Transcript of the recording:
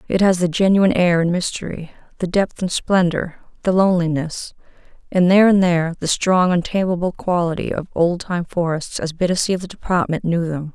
It has the genuine air and mystery, the depth and splendor, the loneliness, and there, the strong, untamable quality of old-time forests as Biddessie of the department knew them.